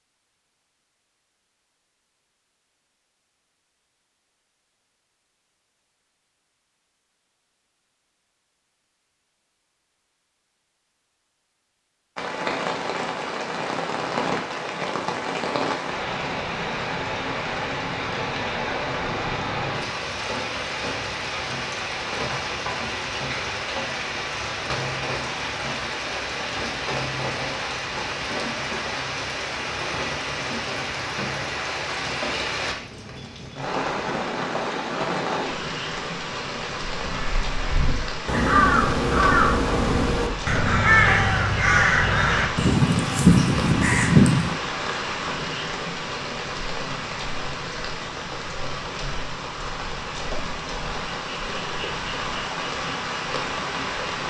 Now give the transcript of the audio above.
(no speech)